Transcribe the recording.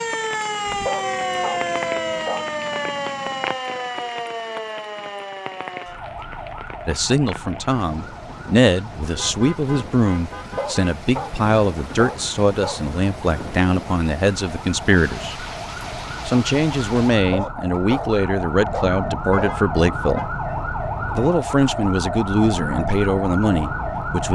At a signal from Tom, Ned, with a sweep of his broom, sent a big pile of the dirt, sawdust, and lampblack down upon the heads of the conspirators. Some changes were made, and a week later the Red Cloud departed for Blakeville. The little Frenchman was a good loser and paid over the money,